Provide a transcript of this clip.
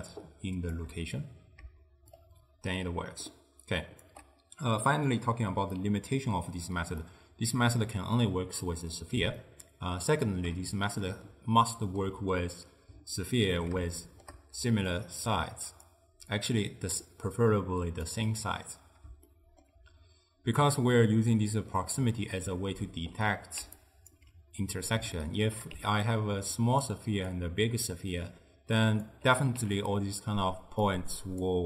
in the location then it works. Okay. Finally, talking about the limitation of this method. This method can only work with a sphere. Secondly, this method must work with sphere with similar sides. Actually, preferably the same size. Because we're using this proximity as a way to detect intersection. If I have a small sphere and a big sphere, then definitely all these kind of points will